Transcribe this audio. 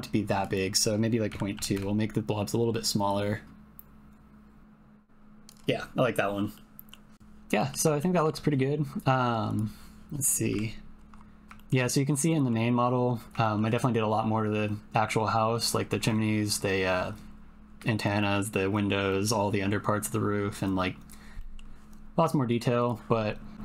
to be that big, so maybe like 0.2. We'll make the blobs a little bit smaller. Yeah, I like that one. Yeah, so I think that looks pretty good. Let's see. Yeah, so you can see in the main model, I definitely did a lot more to the actual house, like the chimneys, the antennas, the windows, all the under parts of the roof, and like lots more detail. But